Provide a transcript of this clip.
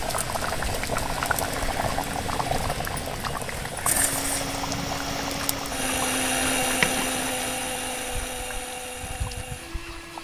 (no speech)